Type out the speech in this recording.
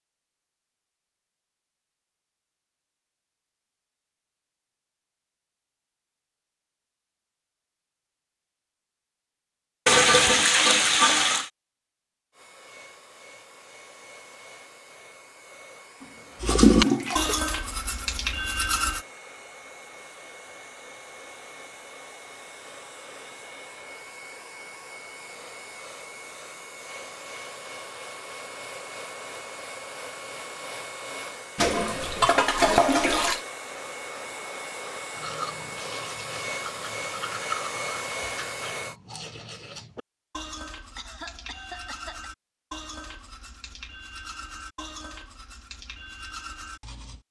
(no speech)